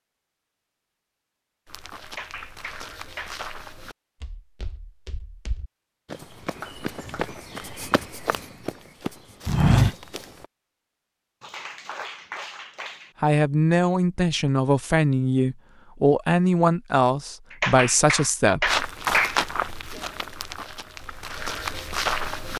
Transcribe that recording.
I have no intention of offending you or anyone else by such a step.